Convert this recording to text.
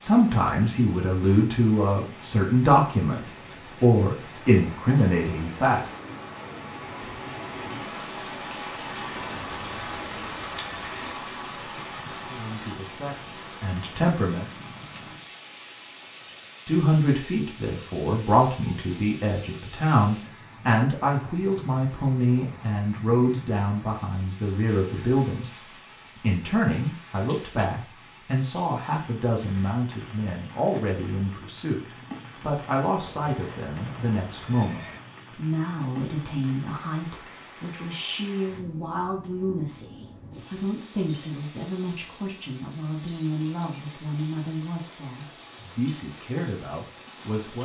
Sometimes he would allude to a certain document or incriminating fact. To the sex and temperament. 200 feet, therefore, brought me to the edge of the town, and I wheeled my pony and rode down behind the rear of the building. In turning, I looked back and saw half a dozen mounted men already in pursuit, but I lost sight of them the next moment. Now it attained a height which was sheer wild lunacy. I don't think there was ever much question of our being in love with one another, was there? Vesey cared about was what